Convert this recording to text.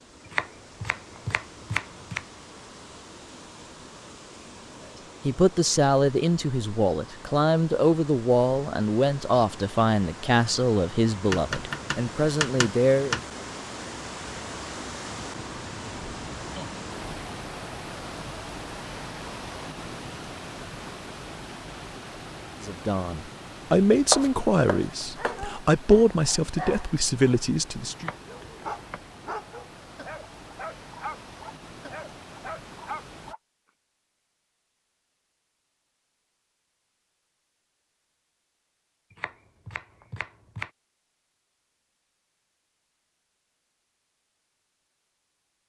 He put the salad into his wallet, climbed over the wall, and went off to find the castle of his beloved. And presently there... of dawn. I made some inquiries. I bored myself to death with civilities to the street.